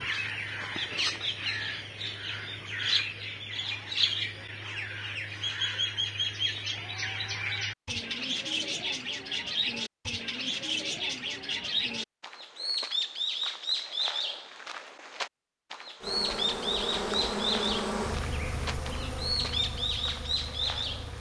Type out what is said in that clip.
(no speech)